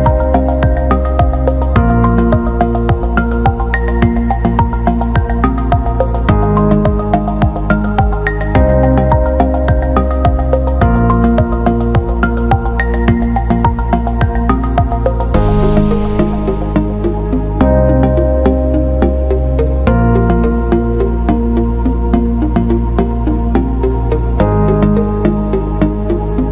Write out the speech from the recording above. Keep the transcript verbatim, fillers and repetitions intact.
(no speech)